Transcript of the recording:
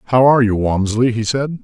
"How are you, Walmsley?" he said.